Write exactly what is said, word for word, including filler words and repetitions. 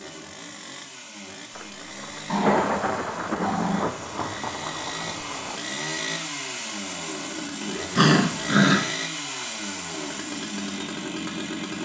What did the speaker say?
(no speech)